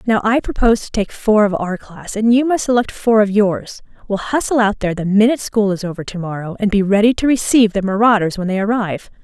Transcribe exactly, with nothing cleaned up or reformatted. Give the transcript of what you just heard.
Now I propose to take four of our class, and you must select four of yours. We'll hustle out there the minute school is over tomorrow and be ready to receive the marauders when they arrive.